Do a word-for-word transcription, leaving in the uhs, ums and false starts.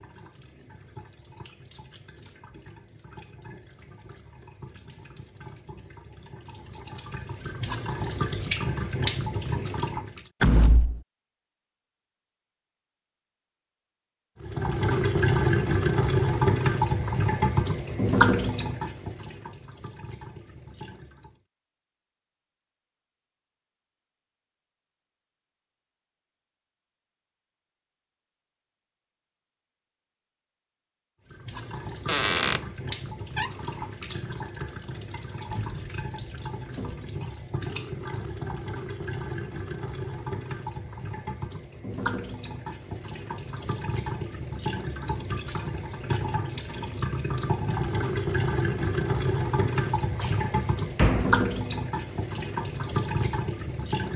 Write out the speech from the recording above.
(no speech)